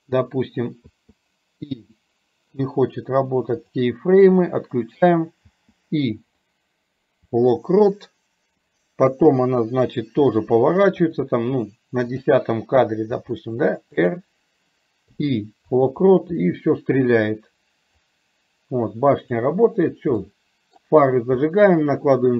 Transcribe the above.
допустим, и не хочет работать кейфреймы, отключаем и локрот. Потом она, значит, тоже поворачивается, там, ну, на 10 кадре, допустим, да, R, и локрот, и все стреляет. Вот, башня работает, все. Фары зажигаем, накладываем